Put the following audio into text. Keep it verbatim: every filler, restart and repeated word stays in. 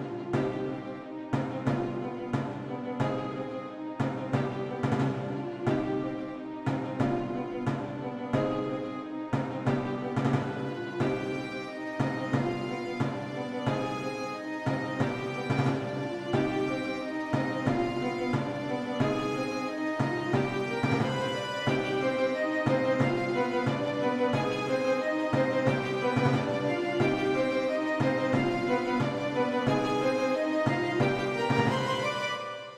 (no speech)